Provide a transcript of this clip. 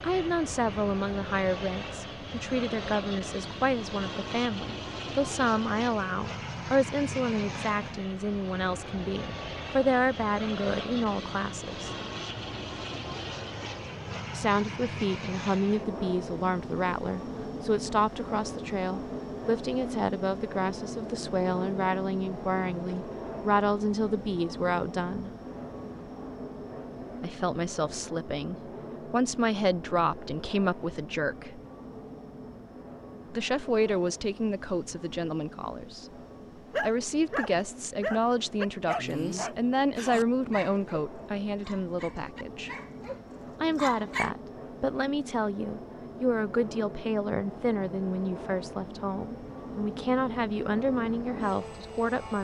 I have known several among the higher ranks who treated their governesses quite as one of the family, though some, I allow, are as insolent and exacting as anyone else can be, for there are bad and good in all classes. The sound of their feet and the humming of the bees alarmed the rattler, so it stopped across the trail, lifting its head above the grasses of the swale and rattling inquiringly, rattled until the bees were outdone. I felt myself slipping. Once my head dropped and came up with a jerk. The chef-waiter was taking the coats of the gentlemen callers. I received the guests, acknowledged the introductions, and then, as I removed my own coat, I handed him the little package. I am glad of that, but let me tell you, you are a good deal paler and thinner than when you first left home, and we cannot have you undermining your health to hoard up money